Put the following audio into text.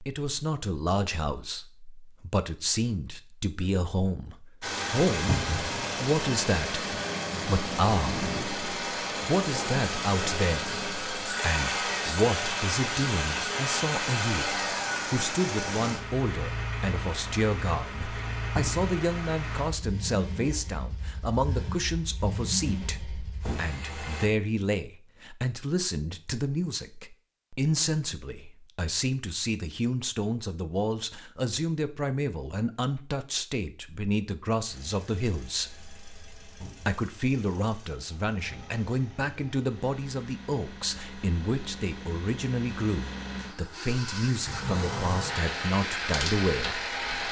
It was not a large house, but it seemed to be a home. Home? What is that? But what is that out there? And what is it doing? I saw a youth who stood with one older and of austere garb. I saw the young man cast himself face down among the cushions of a seat, and there he lay and listened to the music. Insensibly, I seemed to see the hewn stones of the walls assume their primeval and untouched state beneath the grasses of the hills. I could feel the rafters vanishing and going back into the bodies of the oaks in which they originally grew. The faint music from the past had not died away.